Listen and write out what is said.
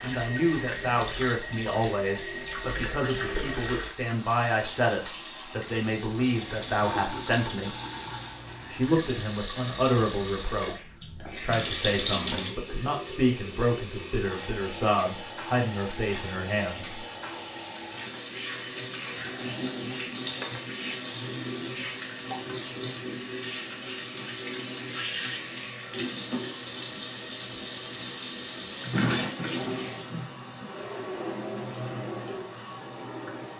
and I knew that thou hearest me always, but because of the people which stand by I said it, that they may believe that thou hast sent me." She looked at him with unutterable reproach, tried to say something, but could not speak, and broke into bitter, bitter sobs, hiding her face in her hands.